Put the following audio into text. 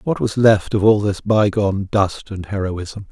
What was left of all this bygone dust and heroism?